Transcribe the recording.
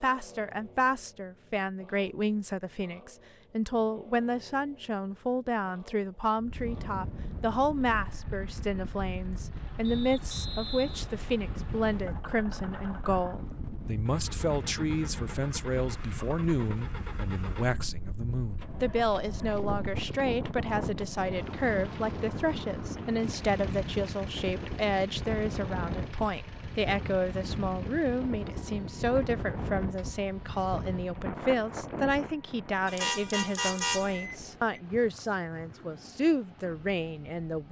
Faster and faster fanned the great wings of the Phoenix, until when the sun shone full down through the palm tree top the whole mass burst into flames, in the midst of which the Phoenix blended crimson and gold. They must fell trees for fence rails before noon and in the waxing of the moon. The bill is no longer straight, but has a decided curve like the thrush's, and instead of the chisel-shaped edge there is a rounded point. The echo of the small room made it seem so different from the same call in the open fields that I think he doubted even his own voice. Your silence will soothe the rain and the